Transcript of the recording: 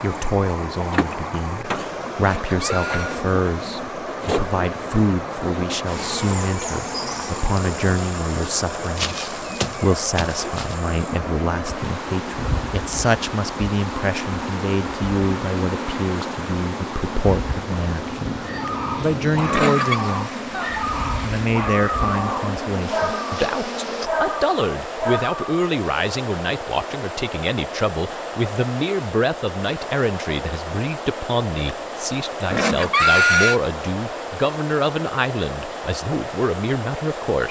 Your toil is only beginning. Wrap yourself in furs and provide food, for we shall soon enter upon a journey where your sufferings will satisfy my everlasting hatred. Yet such must be the impression conveyed to you by what appears to be the purport of my actions, that I journey towards England, that I may there find consolation. Doubt! A dullard, without early rising or night watching or taking any trouble, with the mere breath of knight-errantry that is breathed upon thee, seest thyself without more ado governor of an island, as though it were a mere matter of course.